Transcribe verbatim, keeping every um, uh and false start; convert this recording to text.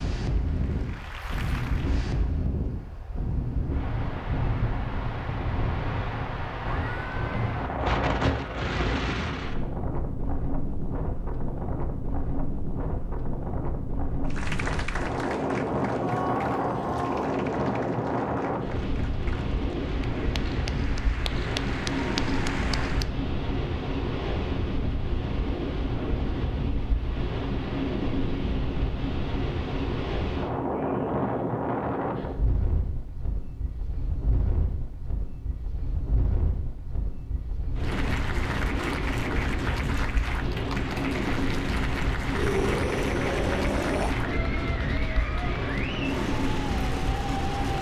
(no speech)